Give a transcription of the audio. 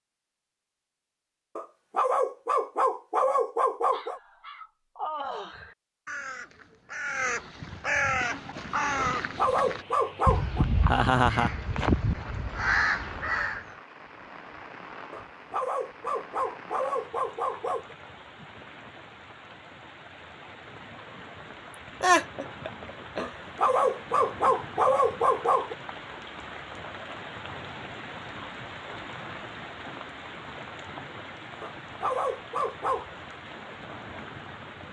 Hahaha.